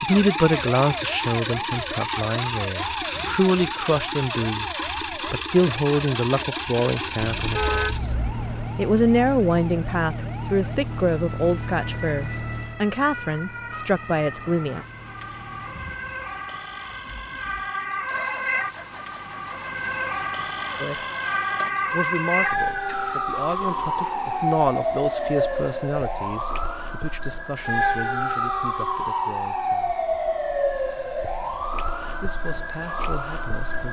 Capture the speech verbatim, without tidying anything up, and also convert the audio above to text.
It needed but a glance to show them Hintop lying there, cruelly crushed and bruised, but still holding the luck of roaring camp in his arms. It was a narrow winding path through a thick grove of old Scotch firs, and Catherine, struck by its gloomy out. It was remarkable that the argument partook of none of those fierce personalities with which discussions were usually conducted at roaring camp. This was pastoral happiness